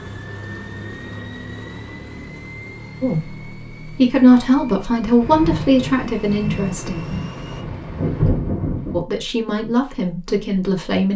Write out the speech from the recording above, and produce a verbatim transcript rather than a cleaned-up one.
He could not help but find her wonderfully attractive and interesting. That she might love him to kindle a flame